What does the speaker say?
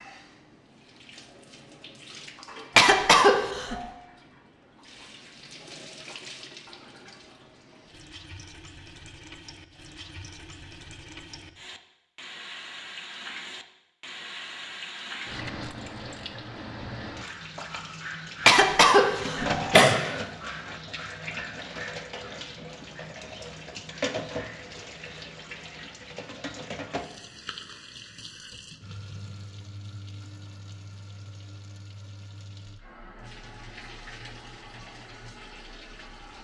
(no speech)